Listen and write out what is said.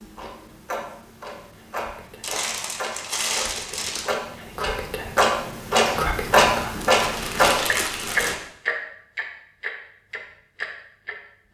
(no speech)